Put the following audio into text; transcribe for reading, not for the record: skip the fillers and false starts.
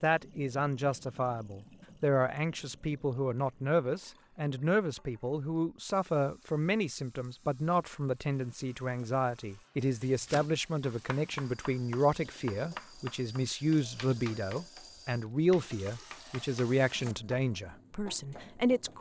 That is unjustifiable. There are anxious people who are not nervous, and nervous people who suffer from many symptoms but not from the tendency to anxiety. It is the establishment of a connection between neurotic fear, which is misused libido, and real fear, which is a reaction to danger. And it's